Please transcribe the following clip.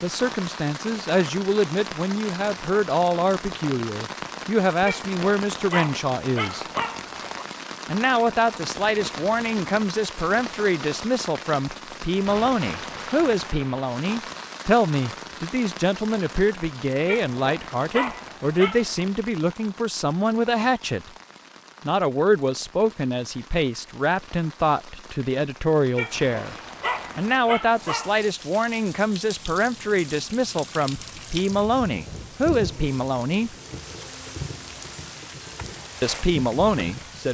The circumstances, as you will admit when you have heard all, are peculiar. You have asked me where Mr. Renshaw is. And now without the slightest warning comes this peremptory dismissal from P. Maloney. Who is P. Maloney? Tell me, did these gentlemen appear to be gay and light-hearted, or did they seem to be looking for someone with a hatchet? Not a word was spoken as he paced, wrapped in thought, to the editorial chair. And now without the slightest warning comes this peremptory dismissal from P. Maloney. Who is P. Maloney? This P. Maloney, said